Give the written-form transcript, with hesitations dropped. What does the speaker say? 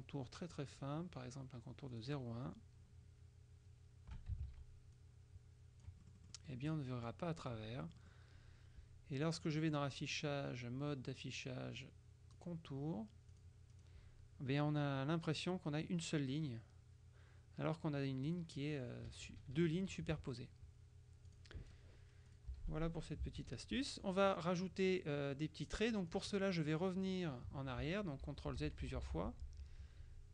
contour très très fin, par exemple un contour de 0,1, eh bien on ne verra pas à travers. Et lorsque je vais dans affichage, mode d'affichage, contour, eh bien on a l'impression qu'on a une seule ligne, alors qu'on a une ligne qui est deux lignes superposées. Voilà pour cette petite astuce. On va rajouter des petits traits. Donc pour cela, je vais revenir en arrière, donc CTRL Z plusieurs fois.